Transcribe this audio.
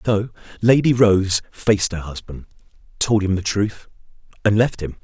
So Lady Rose faced her husband, told him the truth, and left him.